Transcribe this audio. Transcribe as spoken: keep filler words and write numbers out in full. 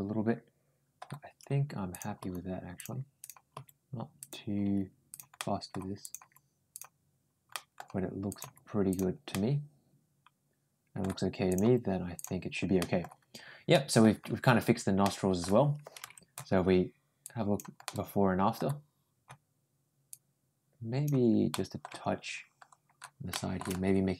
a little bit. I think I'm happy with that actually. Not too fussed with this, but it looks pretty good to me. It looks okay to me, then I think it should be okay. Yep, so we've, we've kind of fixed the nostrils as well. So we have a look before and after. Maybe just a touch on the side here, maybe make